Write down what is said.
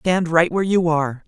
and right where you are.